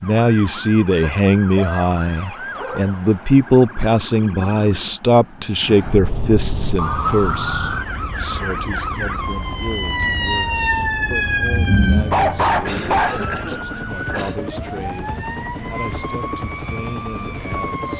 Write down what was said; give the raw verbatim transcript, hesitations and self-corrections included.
Now you see they hang me high, and the people passing by stop to shake their fists and curse. So 'tis come from ill to worse. But home I will stay, to my father's trade, had I stepped to fame and ads,